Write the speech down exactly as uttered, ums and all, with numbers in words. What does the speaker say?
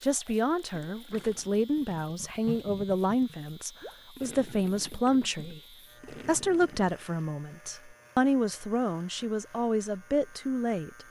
Just beyond her, with its laden boughs hanging over the line fence, was the famous plum tree. Esther looked at it for a moment. When money was thrown, she was always a bit too late.